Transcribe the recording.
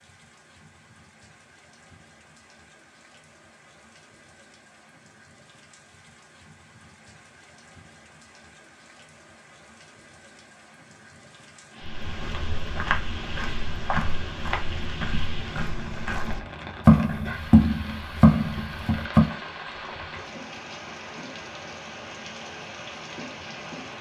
(no speech)